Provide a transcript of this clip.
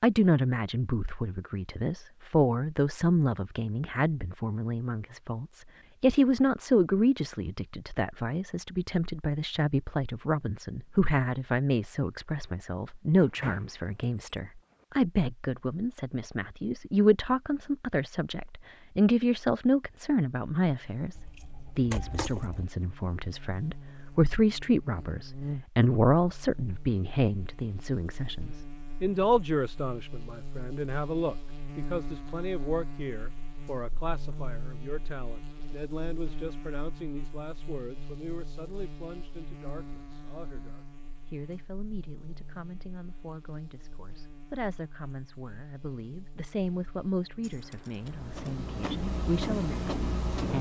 I do not imagine Booth would have agreed to this, for, though some love of gaming had been formerly among his faults, yet he was not so egregiously addicted to that vice as to be tempted by the shabby plight of Robinson, who had, if I may so express myself, no charms for a gamester. "I beg, good woman," said Miss Matthews, "you would talk on some other subject, and give yourself no concern about my affairs." These, Mr. Robinson informed his friend, were 3 street robbers, and were all certain of being hanged the ensuing sessions. "Indulge your astonishment, my friend, and have a look, because there's plenty of work here for a classifier of your talent." Ned Land was just pronouncing these last words when we were suddenly plunged into darkness, utter darkness. Here they fell immediately to commenting on the foregoing discourse, but as their comments were, I believe, the same with what most readers have made on the same occasion, we shall omit them.